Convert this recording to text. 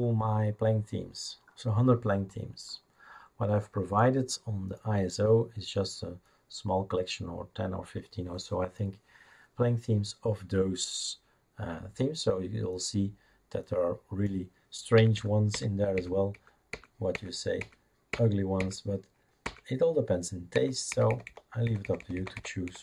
my playing themes. So 100 playing themes. What I've provided on the ISO is just a small collection, or 10 or 15 or so, I think, playing themes of those themes. So you'll see that there are really strange ones in there as well. What you say, ugly ones, but it all depends in taste, so I leave it up to you to choose